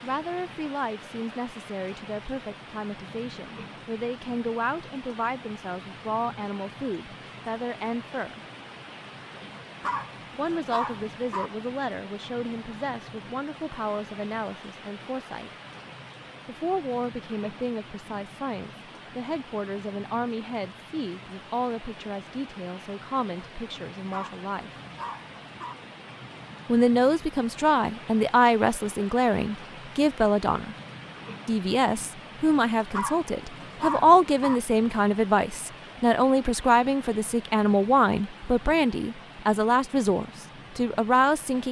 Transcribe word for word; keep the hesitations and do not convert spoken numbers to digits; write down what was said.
Rather, a free life seems necessary to their perfect acclimatization, where they can go out and provide themselves with raw animal food, feather and fur. One result of this visit was a letter which showed him possessed with wonderful powers of analysis and foresight. Before war became a thing of precise science, the headquarters of an army head seethed with all the picturesque details so common to pictures of martial life. When the nose becomes dry and the eye restless and glaring, give belladonna. D V S, whom I have consulted, have all given the same kind of advice, not only prescribing for the sick animal wine, but brandy, as a last resource, to arouse sinking